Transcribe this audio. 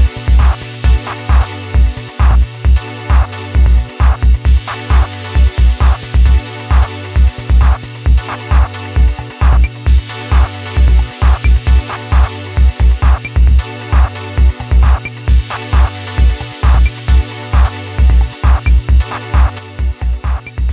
(no speech)